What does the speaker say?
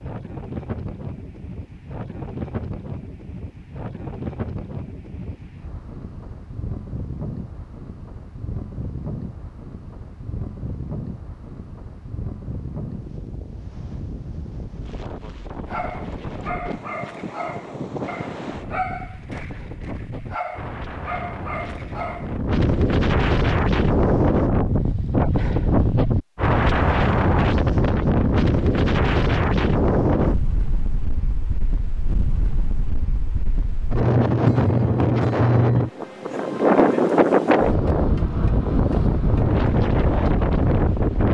(no speech)